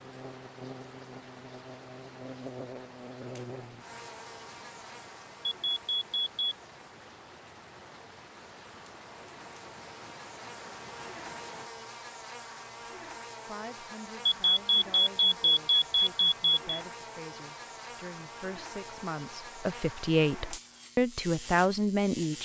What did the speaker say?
$500,000 in gold was taken from the bed of the Fraser during the first 6 months of '58. 100 to 1,000 men each